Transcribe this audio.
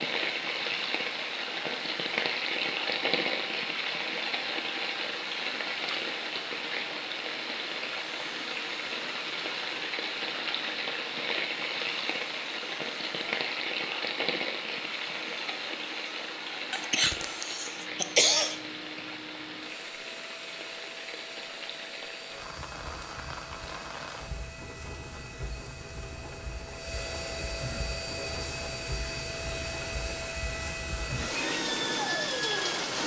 (no speech)